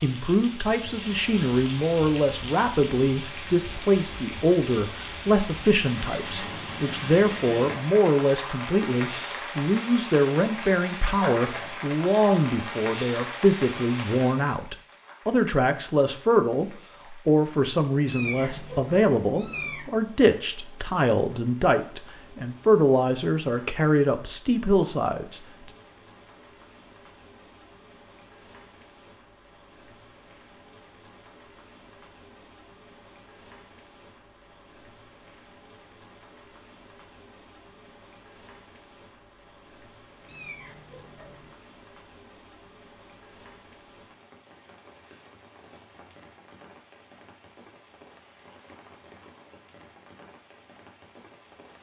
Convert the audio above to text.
Improved types of machinery more or less rapidly displace the older, less efficient types, which therefore, more or less completely, lose their rent-bearing power long before they are physically worn out. Other tracks less fertile, or for some reason less available, are ditched, tiled, and diked, and fertilizers are carried up steep hillsides.